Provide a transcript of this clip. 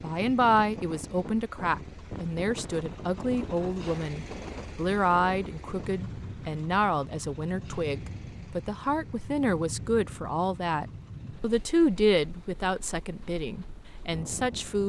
By and by, it was opened a crack, and there stood an ugly old woman, blear-eyed and crooked and gnarled as a winter twig. But the heart within her was good for all that. So the two did without second bidding, and such food